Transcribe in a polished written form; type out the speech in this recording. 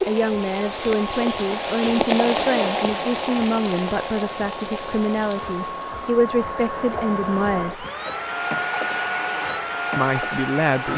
a young man of 22, owning to no friends and existing among them but by the fact of his criminality, he was respected and admired. Might be led